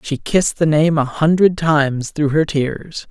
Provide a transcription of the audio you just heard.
She kissed the name 100 times through her tears.